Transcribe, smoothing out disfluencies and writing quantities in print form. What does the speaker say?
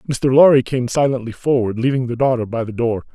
Mr. Lorry came silently forward, leaving the daughter by the door.